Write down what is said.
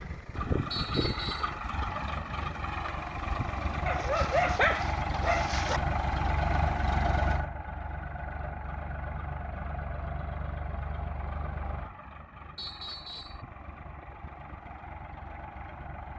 (no speech)